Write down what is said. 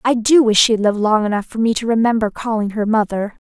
I do wish she'd lived long enough for me to remember calling her mother.